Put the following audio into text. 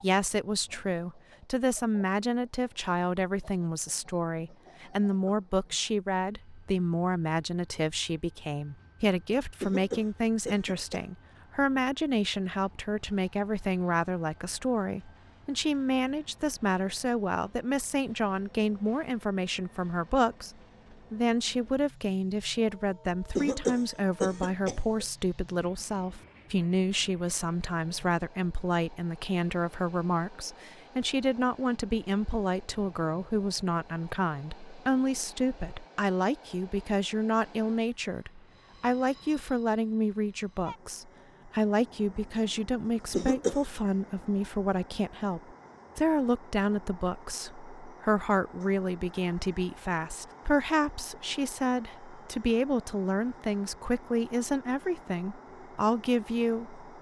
Yes, it was true. To this imaginative child, everything was a story, and the more books she read, the more imaginative she became. He had a gift for making things interesting. Her imagination helped her to make everything rather like a story, and she managed this matter so well that Miss St. John gained more information from her books than she would have gained if she had read them 3 times over by her poor stupid little self. She knew she was sometimes rather impolite in the candor of her remarks, and she did not want to be impolite to a girl who was not unkind, only stupid. "I like you because you're not ill-natured. I like you for letting me read your books. I like you because you don't make spiteful fun of me for what I can't help." Sarah looked down at the books. Her heart really began to beat fast. "Perhaps," she said, "to be able to learn things quickly isn't everything. I'll give you